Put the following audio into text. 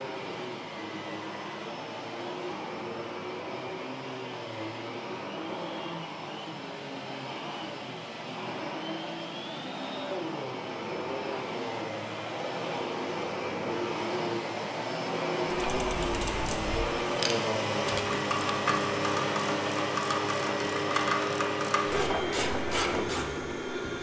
(no speech)